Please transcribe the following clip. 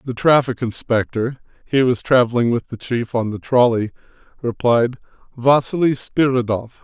The traffic inspector, he was traveling with the chief on the trolley, replied, "Vasily Spiridov."